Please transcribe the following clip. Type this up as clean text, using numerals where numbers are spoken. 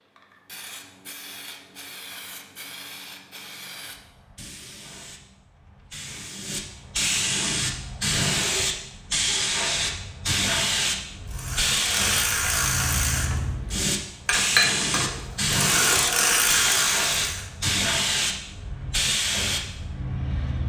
(no speech)